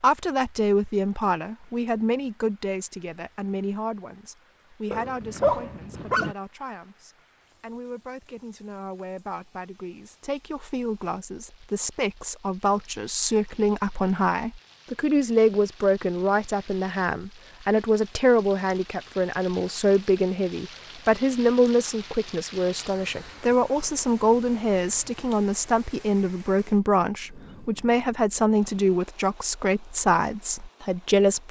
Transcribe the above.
After that day with the impala, we had many good days together and many hard ones. We had our disappointments, but we had our triumphs, and we were both getting to know our way about by degrees. Take your field glasses. The specks are vultures circling up on high. The kudu's leg was broken right up in the ham, and it was a terrible handicap for an animal so big and heavy, but his nimbleness and quickness were astonishing. There were also some golden hairs sticking on the stumpy end of a broken branch, which may have had something to do with Jock's scraped sides. Had jealous